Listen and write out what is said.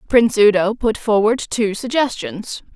Prince Udo put forward 2 suggestions.